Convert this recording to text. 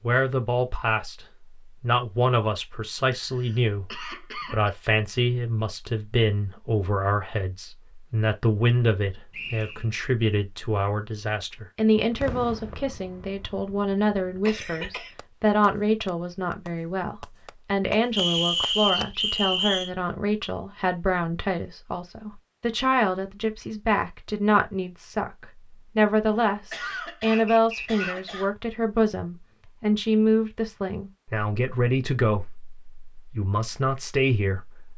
Where the ball passed, not one of us precisely knew, but I fancy it must have been over our heads, and that the wind of it may have contributed to our disaster. In the intervals of kissing they told one another in whispers that Aunt Rachel was not very well, and Angela woke Flora to tell her that Aunt Rachel had bronchitis also. The child at the gypsy's back did not need suck. Nevertheless, Annabel's fingers worked at her bosom, and she moved the sling. "Now get ready to go. You must not stay here.